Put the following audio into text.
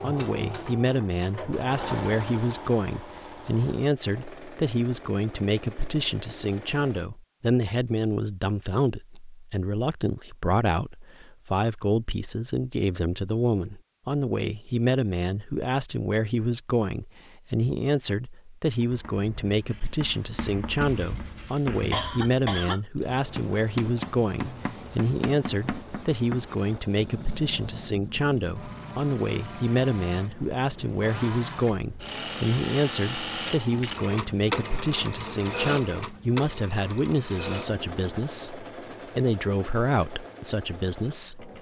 On the way he met a man who asked him where he was going, and he answered that he was going to make a petition to Singh Chando. Then the headman was dumbfounded, and reluctantly brought out 5 gold pieces and gave them to the woman. On the way he met a man who asked him where he was going, and he answered that he was going to make a petition to Singh Chando. On the way he met a man who asked him where he was going, and he answered that he was going to make a petition to Singh Chando. On the way he met a man who asked him where he was going, and he answered that he was going to make a petition to Singh Chando. You must have had witnesses in such a business. And they drove her out in such a business.